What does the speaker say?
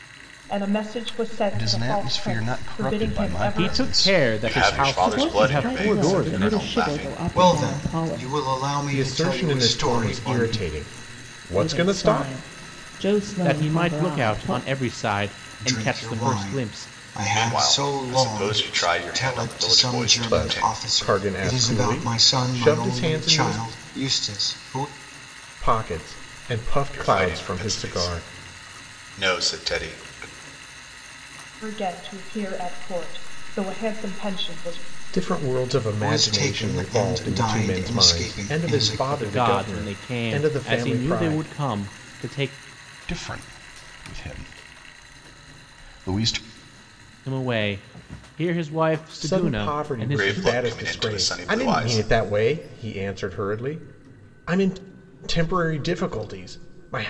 And a message was sent to the false prince, forbidding him ever. He took care that his house would have 4 doors in it. Well then, you will allow me to tell you a story. The assertion in this poem is irritating. What's going to stop? That he might look out on every side and catch the first glimpse. I had so long to tell it to some German officer. It is about my son, my only child, Eustace, who... Pockets, and puffed clouds from his cigar. No, said Teddy. Forget to appear at court, though a handsome pension was... Different worlds of imagination revolved in the 2 men's minds, and of his father, the governor, when they came, and of the family as he knew pride. They would come to take... Different with him. Louise took him away. Here his wife, Seduna, and his status disgrace. I didn't mean it that way, he answered hurriedly. I'm in temporary difficulties. My